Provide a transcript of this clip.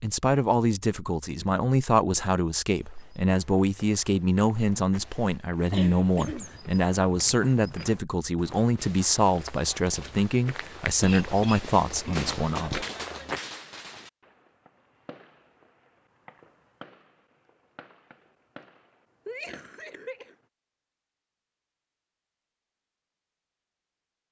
In spite of all these difficulties, my only thought was how to escape, and as Boethius gave me no hint on this point, I read him no more, and as I was certain that the difficulty was only to be solved by stress of thinking, I centered all my thoughts on this one object.